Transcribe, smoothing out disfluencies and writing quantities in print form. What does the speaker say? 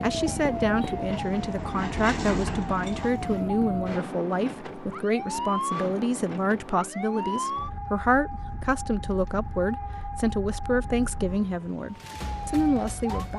As she sat down to enter into the contract that was to bind her to a new and wonderful life, with great responsibilities and large possibilities, her heart, accustomed to look upward, sent a whisper of thanksgiving heavenward. Jason and Leslie were back